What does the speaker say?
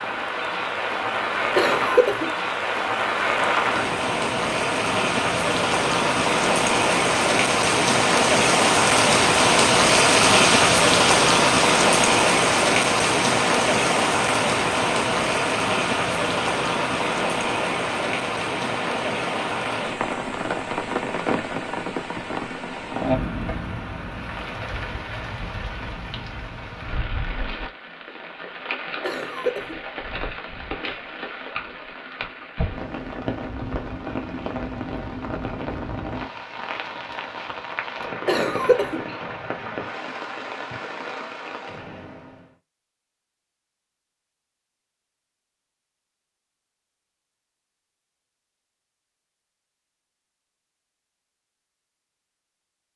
(no speech)